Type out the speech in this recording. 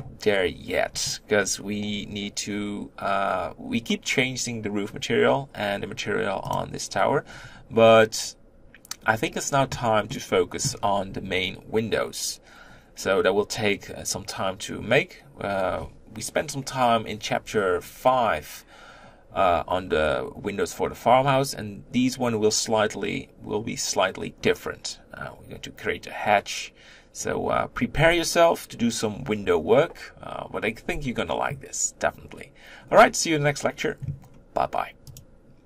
there yet, because we need to we keep changing the roof material and the material on this tower, but I think it's now time to focus on the main windows. So that will take some time to make. We spent some time in chapter 5 on the windows for the farmhouse, and these one will be slightly different. We're going to create a hatch, so prepare yourself to do some window work, but I think you're gonna like this, definitely. Alright, see you in the next lecture. Bye bye.